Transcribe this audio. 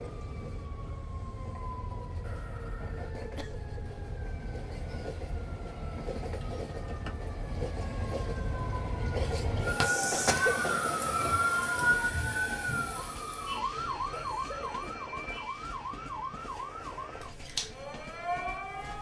(no speech)